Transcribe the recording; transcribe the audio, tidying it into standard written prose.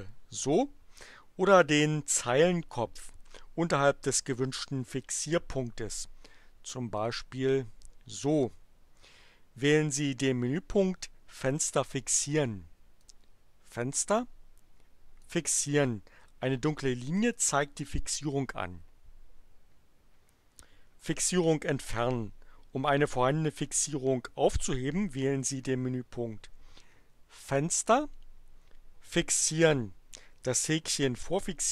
so oder den Zeilenkopf unterhalb des gewünschten Fixierpunktes, zum Beispiel so. Wählen Sie den Menüpunkt Fenster fixieren. Fenster fixieren. Eine dunkle Linie zeigt die Fixierung an. Fixierung entfernen. Um eine vorhandene Fixierung aufzuheben, wählen Sie den Menüpunkt Fenster fixieren. Das Häkchen vor Fixierung